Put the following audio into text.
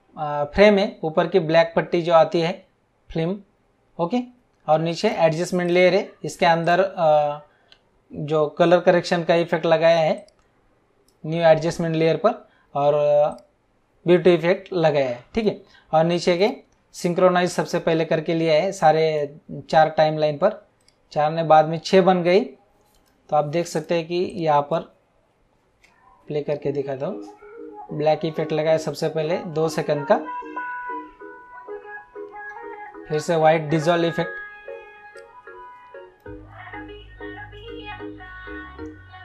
Frame है, ऊपर की ब्लैक पट्टी जो आती है फिल्म, ओके, और नीचे एडजस्टमेंट लेयर है, इसके अंदर जो कलर करेक्शन का इफेक्ट लगाया है न्यू एडजस्टमेंट लेयर पर और ब्यूटी इफेक्ट लगाया है, ठीक है। और नीचे के सिंक्रोनाइज सबसे पहले करके लिया है सारे 4 टाइमलाइन पर, 4 ने बाद में 6 बन गई। तो आप देख सकते हैं कि यहाँ पर प्ले करके दिखा दो, ब्लैक इफेक्ट लगाया सबसे पहले 2 सेकंड का, फिर से वाइट डिजॉल्व इफेक्ट,